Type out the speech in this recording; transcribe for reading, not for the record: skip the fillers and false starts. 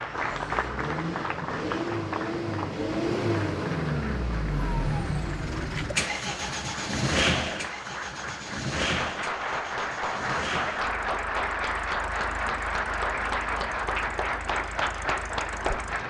(no speech)